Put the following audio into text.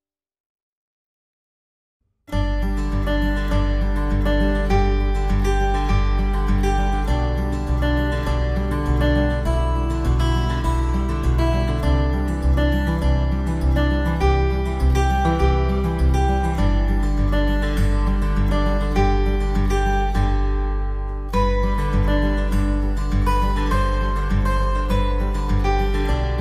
(no speech)